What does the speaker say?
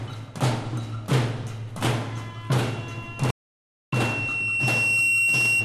(no speech)